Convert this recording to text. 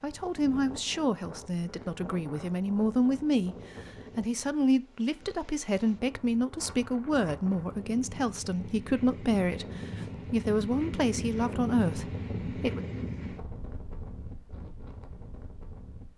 I told him I was sure Helsthnair did not agree with him any more than with me, and he suddenly lifted up his head and begged me not to speak a word more against Helston. He could not bear it. If there was one place he loved on earth, it would...